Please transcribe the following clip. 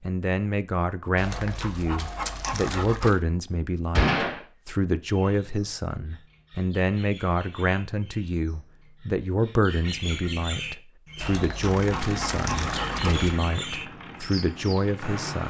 And then may God grant unto you that your burdens may be light through the joy of his Son. And then may God grant unto you that your burdens may be light through the joy of his Son, may be light through the joy of his Son.